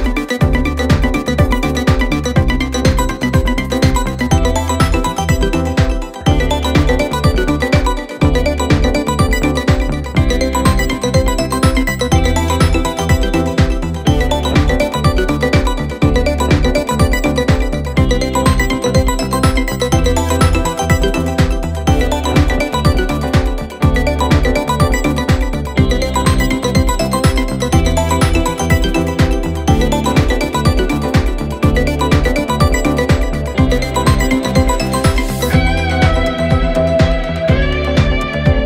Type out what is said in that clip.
(no speech)